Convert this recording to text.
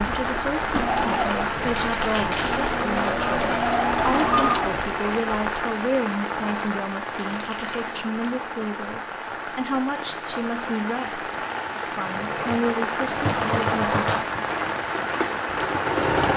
After the first disappointment, Coach Aperol was swiftly nurtured. All sensible people realized how weary Miss Nightingale must be after her tremendous labors, and how much she must need rest. Finally, nearly 50 hours in a